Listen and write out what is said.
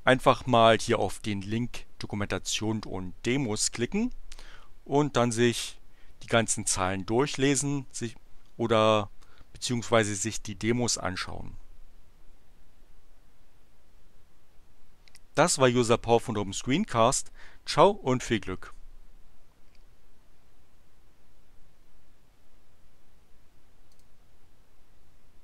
Einfach mal hier auf den Link Dokumentation und Demos klicken und dann sich die ganzen Zahlen durchlesen beziehungsweise sich die Demos anschauen. Das war User Power von Open Screencast. Ciao und viel Glück!